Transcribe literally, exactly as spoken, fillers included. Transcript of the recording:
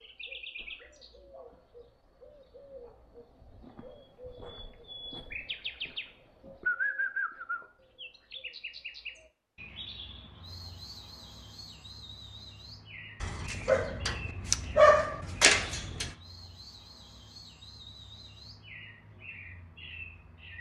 (no speech)